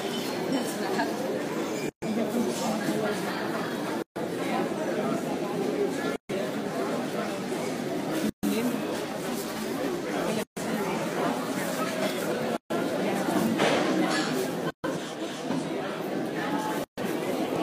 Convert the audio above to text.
(no speech)